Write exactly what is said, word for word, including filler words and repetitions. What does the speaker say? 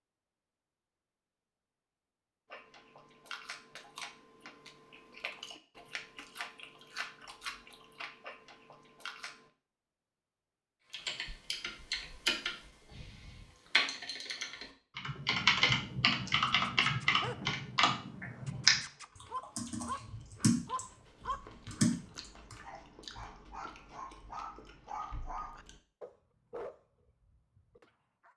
(no speech)